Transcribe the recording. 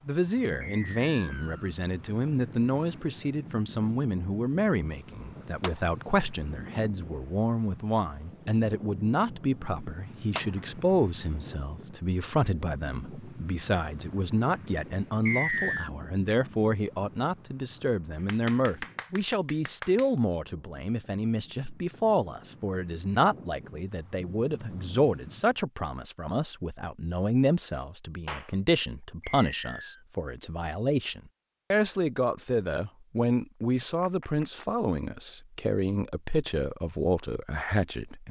The vizier in vain represented to him that the noise proceeded from some women who were merry making, that without question their heads were warm with wine, and that it would not be proper he should expose himself to be affronted by them; besides, it was not yet an unlawful hour, and therefore he ought not to disturb them in their mirth. We shall be still more to blame if any mischief befall us, for it is not likely that they would have extorted such a promise from us without knowing themselves to be in a condition to punish us for its violation. We scarcely got thither when we saw the prince following us, carrying a pitcher of water, a hatchet,